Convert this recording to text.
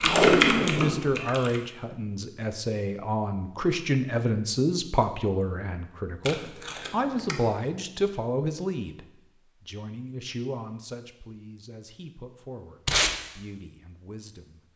Mr. R.H. Hutton's essay on Christian Evidences, Popular and Critical, I was obliged to follow his lead, joining issue on such pleas as he put forward, beauty and wisdom,